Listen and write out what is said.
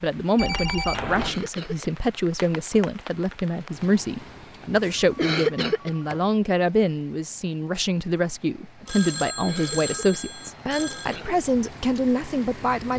But at the moment when he thought the rashness of his impetuous young assailant had left him at his mercy, another shout was given, and La Longue Carabine was seen rushing to the rescue, attended by all his white associates. And at present can do nothing but bide my